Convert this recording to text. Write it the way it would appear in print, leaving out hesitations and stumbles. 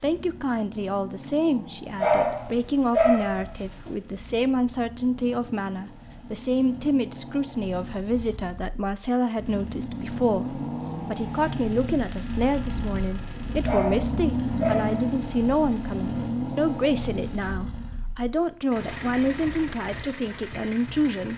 Thank you kindly all the same, she added, breaking off her narrative with the same uncertainty of manner, the same timid scrutiny of her visitor that Marcella had noticed before. But he caught me looking at a snare this morning. It were misty, and I didn't see no one coming. No grace in it now. I don't know that one isn't inclined to think it an intrusion,